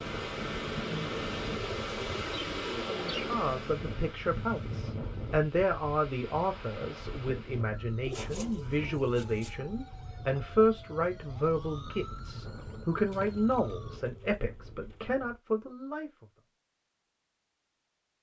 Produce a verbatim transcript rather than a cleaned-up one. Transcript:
Ah, but the picture counts. And there are the authors with imagination, visualization, and first-rate verbal gifts who can write novels and epics but cannot for the life of them.